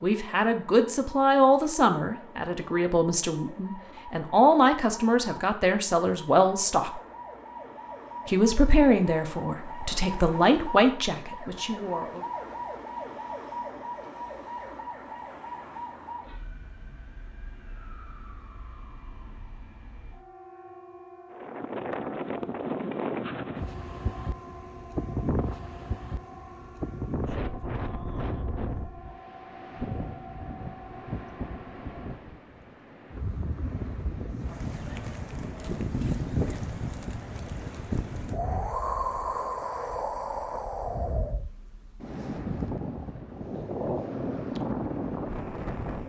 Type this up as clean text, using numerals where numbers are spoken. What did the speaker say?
"We've had a good supply all the summer," added agreeable Mr. Wootten, "and all my customers have got their cellars well stocked." She was preparing, therefore, to take the light white jacket which she wore over.